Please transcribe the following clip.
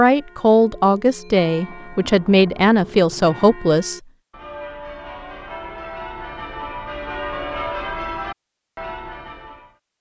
bright, cold August day, which had made Anna feel so hopeless,